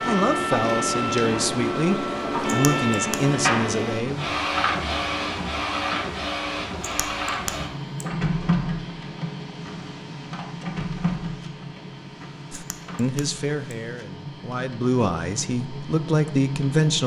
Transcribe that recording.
I love Fowl, said Jerry sweetly, looking as innocent as a babe. In his fair hair and wide blue eyes, he looked like the conventional